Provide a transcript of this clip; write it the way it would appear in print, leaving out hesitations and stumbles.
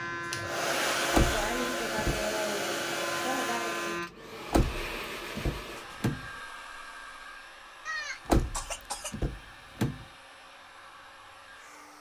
(no speech)